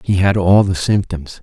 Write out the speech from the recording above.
He had all the symptoms.